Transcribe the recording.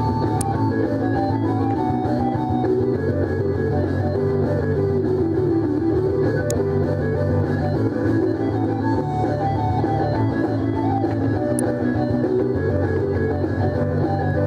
(no speech)